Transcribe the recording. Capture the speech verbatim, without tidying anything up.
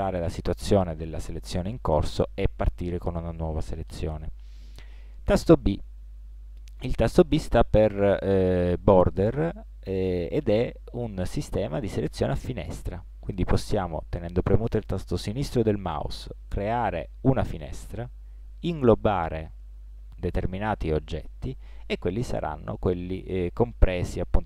la situazione della selezione in corso e partire con una nuova selezione. Tasto B. Il tasto B sta per eh, border eh, ed è un sistema di selezione a finestra, quindi possiamo, tenendo premuto il tasto sinistro del mouse, creare una finestra, inglobare determinati oggetti e quelli saranno quelli eh, compresi appunto